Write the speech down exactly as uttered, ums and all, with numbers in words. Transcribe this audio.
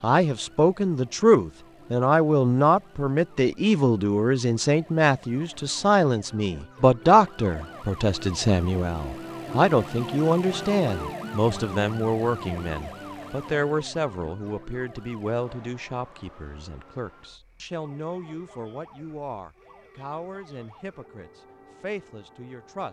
I have spoken the truth, and I will not permit the evildoers in Saint Matthew's to silence me." "But, Doctor," protested Samuel, "I don't think you understand." Most of them were working men, but there were several who appeared to be well-to-do shopkeepers and clerks. "Shall know you for what you are, cowards and hypocrites, faithless to your trust."